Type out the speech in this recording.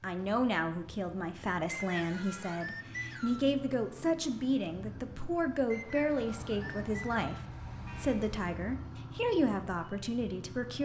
"I know now who killed my fattest lamb," he said, and he gave the goat such a beating that the poor goat barely escaped with his life. Said the tiger, "Here you have the opportunity to procure